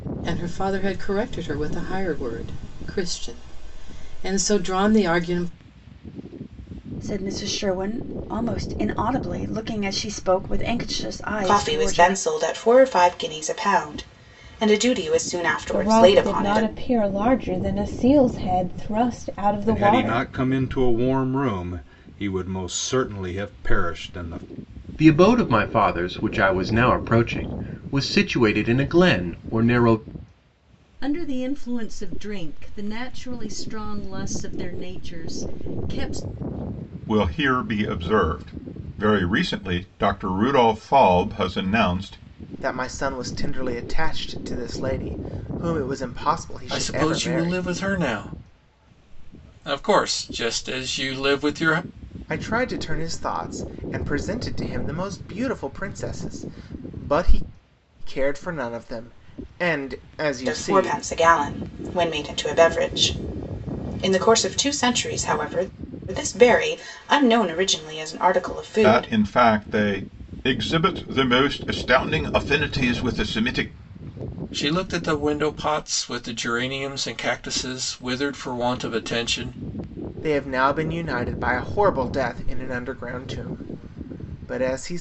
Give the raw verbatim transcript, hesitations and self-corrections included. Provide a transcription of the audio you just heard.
And her father had corrected her with a higher word, Christian, and so drawn the argument, said Missus Sherwin, almost inaudibly, looking as she spoke with anxious eyes. Coffee was then sold at four or five guineas a pound, and a duty was soon afterwards laid upon it. The rock did not appear larger than a seal's head thrust out of the water. Had he not come into a warm room, he would most certainly have perished in the... The abode of my father's, which I was now approaching, was situated in a glen, or narrow... Under the influence of drink, the naturally strong lusts of their natures kept... will here be observed. Very recently, Doctor Rudolf Falb has announced that my son was tenderly attached to this lady, whom it was impossible he should ever marry. I suppose you will live with her now. Of course, just as you live with your... I tried to turn his thoughts, and presented to him the most beautiful princesses, but he cared for none of them, and, as you Just see... fourpence a gallon, when made into a beverage. In the course of two centuries, however, this berry, unknown originally as an article of food... That, in fact, they exhibit the most astounding affinities with the Semitic... She looked at the window pots with the geraniums and cactuses, withered for want of attention. They have now been united by a horrible death in an underground tomb. But as he